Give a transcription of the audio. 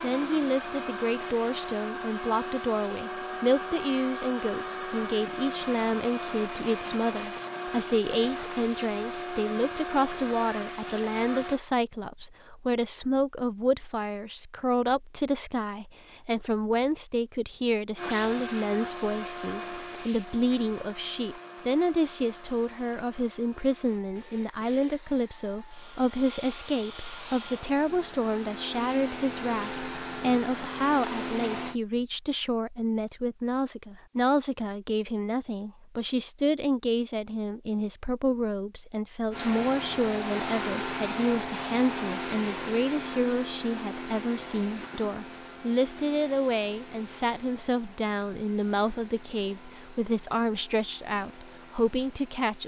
Then he lifted the great door stone and blocked the doorway, milked the ewes and goats, and gave each lamb and kid to its mother. As they ate and drank they looked across the water at the land of the Cyclopes, where the smoke of wood fires curled up to the sky, and from whence they could hear the sound of men's voices and the bleating of sheep. Then Odysseus told her of his imprisonment in the island of Calypso, of his escape, of the terrible storm that shattered his raft, and of how at length he reached the shore and met with Nausicaa. Nausicaa gave him nothing, but she stood and gazed at him in his purple robes, and felt more sure than ever that he was the handsomest and the greatest hero she had ever seen. Door lifted it away and sat himself down in the mouth of the cave with his arms stretched out, hoping to catch